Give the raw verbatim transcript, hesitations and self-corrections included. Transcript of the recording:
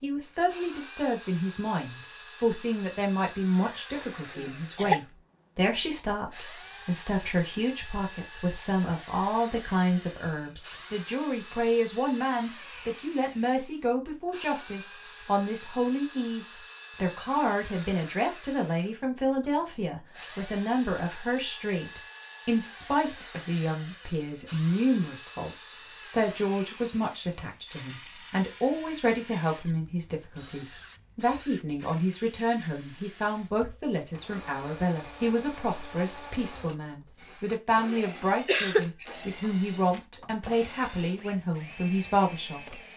He was thoroughly disturbed in his mind, foreseeing that there might be much difficulty in his way. There she stopped and stuffed her huge pockets with some of all the kinds of herbs. "The jury pray as one man that you let mercy go before justice on this holy eve." Their card had been addressed to the lady from Philadelphia, with a number of her street. In spite of the young peer's numerous faults, Sir George was much attached to him, and always ready to help him in his difficulties. That evening on his return home he found both the letters from Arabella. He was a prosperous, peaceful man, with a family of bright children with whom he romped and played happily when home from his barber shop.